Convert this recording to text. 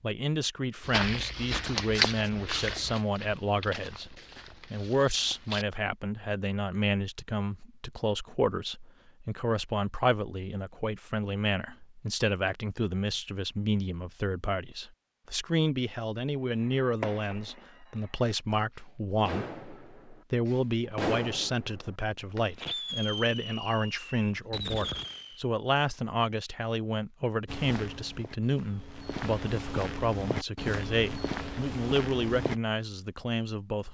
Like indiscreet friends, these two great men were set somewhat at loggerheads, and worse might have happened had they not managed to come to close quarters and correspond privately in a quite friendly manner, instead of acting through the mischievous medium of third parties. The screen be held anywhere nearer the lens than the place marked 1, there will be a whitish center to the patch of light, and a red and orange fringe or border. So at last in August, Halley went over to Cambridge to speak to Newton about the difficult problem and secure his aid. Newton liberally recognizes the claims of both